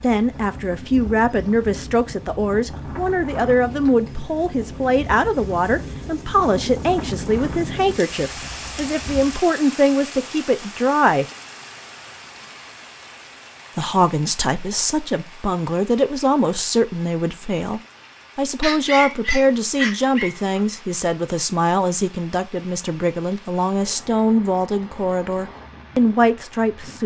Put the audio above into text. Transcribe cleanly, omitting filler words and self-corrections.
Then, after a few rapid nervous strokes at the oars, one or the other of them would pull his blade out of the water and polish it anxiously with his handkerchief, as if the important thing was to keep it dry. The Hoggins type is such a bungler that it was almost certain they would fail. "I suppose you are prepared to see jumpy things," he said with a smile as he conducted Mr. Briggerland along a stone-vaulted corridor. In white striped suit